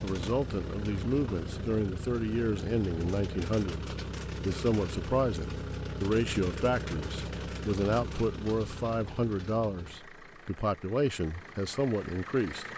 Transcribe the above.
A resultant of these movements during the 30 years ending in 1900 is somewhat surprising. The ratio of factories with an output worth $500 to population has somewhat increased.